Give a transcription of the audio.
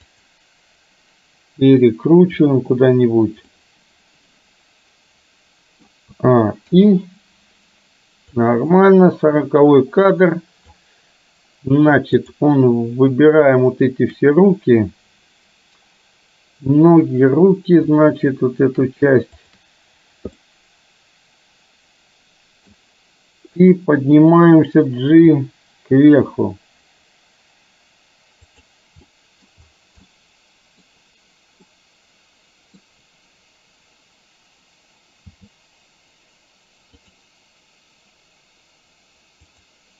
перекручиваем куда-нибудь. И нормально, 40-й кадр. Значит, выбираем вот эти все руки. Ноги, руки, значит, вот эту часть. И поднимаемся G кверху.